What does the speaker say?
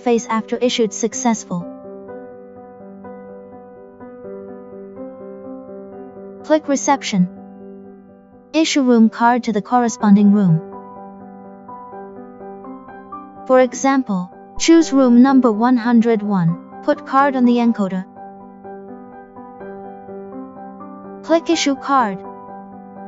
phase after issued successful. Click Reception. Issue room card to the corresponding room. For example, choose room number 101. Put card on the encoder. Click Issue Card.